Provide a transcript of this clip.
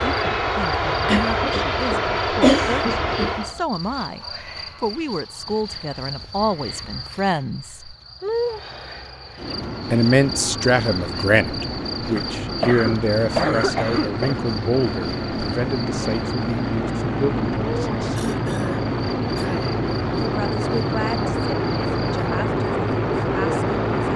And so am I, for we were at school together and have always been friends. An immense stratum of granite, which here and there thrust out a wrinkled boulder, prevented the site from being used for building purposes. Brothers, we're glad to say